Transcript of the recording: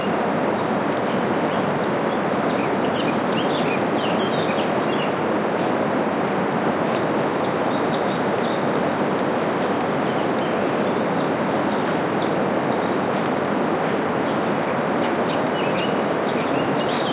(no speech)